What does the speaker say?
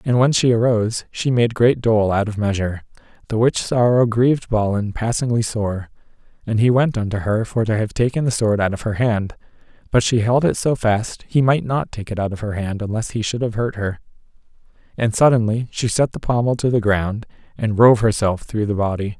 And when she arose, she made great dole out of measure, the which sorrow grieved Balin passingly sore. And he went unto her for to have taken the sword out of her hand, but she held it so fast he might not take it out of her hand unless he should have hurt her. And suddenly she set the pommel to the ground, and rove herself through the body.